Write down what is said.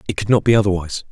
It could not be otherwise.